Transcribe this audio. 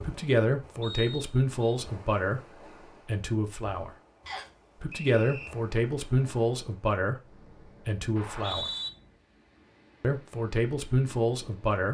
Put together 4 tablespoonfuls of butter and 2 of flour. Put together 4 tablespoonfuls of butter and 2 of flour. 4 tablespoonfuls of butter